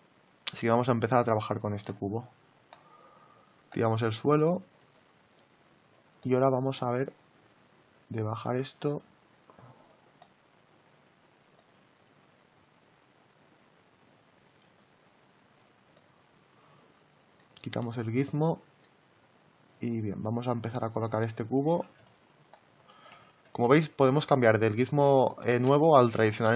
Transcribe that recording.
Así que vamos a empezar a trabajar con este cubo. Tiramos el suelo. Y ahora vamos a ver de bajar esto. Quitamos el gizmo. Y bien, vamos a empezar a colocar este cubo. Como veis, podemos cambiar del gizmo nuevo al tradicional